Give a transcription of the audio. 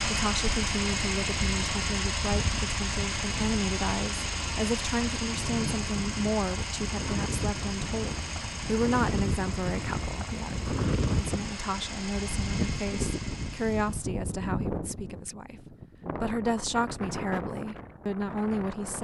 Natasha continued to look at him intently with bright, attentive, and animated eyes, as if trying to understand something more which she had perhaps left untold. We were not an exemplary couple, he added quickly, glancing at Natasha and noticing on her face curiosity as to how he would speak of his wife. But her death shocked me terribly. Not only would he say